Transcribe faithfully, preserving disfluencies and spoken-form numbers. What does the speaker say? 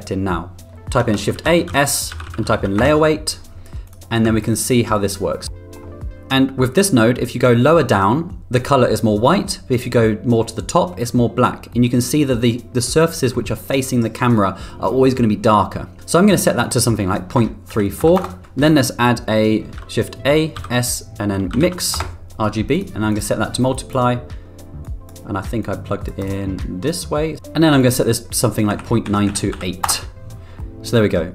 in now. Type in Shift A, S, and type in layer weight, and then we can see how this works. And with this node, if you go lower down, the color is more white, but if you go more to the top, it's more black. And you can see that the, the surfaces which are facing the camera are always gonna be darker. So I'm gonna set that to something like zero point three four. Then let's add a Shift A, S, and then mix R G B, and I'm gonna set that to multiply. And I think I plugged it in this way. And then I'm gonna set this to something like zero point nine two eight. So there we go.